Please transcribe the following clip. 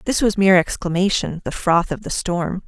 This was mere exclamation, the froth of the storm.